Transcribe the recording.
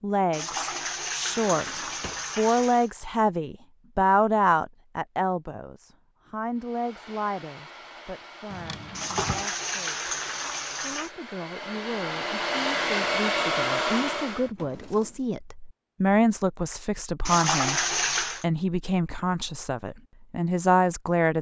Legs short, forelegs heavy, bowed out at elbows. Hind legs lighter, but firm and well-shaped. You're not the girl you were a few short weeks ago, and Mr. Goodwood will see it. Marian's look was fixed upon him, and he became conscious of it, and his eyes glared